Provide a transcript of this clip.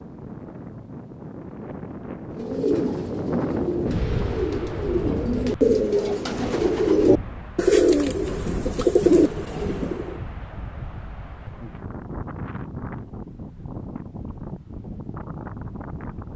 (no speech)